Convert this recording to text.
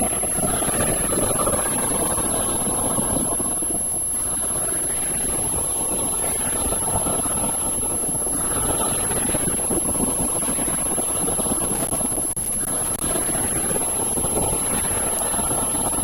(no speech)